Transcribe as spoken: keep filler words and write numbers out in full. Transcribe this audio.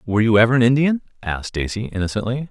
"Were you ever an Indian?" asked Stacy innocently.